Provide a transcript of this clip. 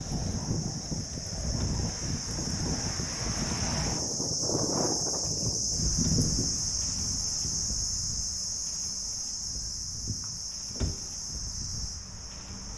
(no speech)